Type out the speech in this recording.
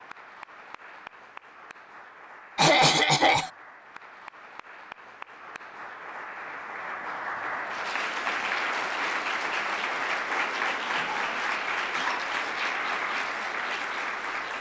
(no speech)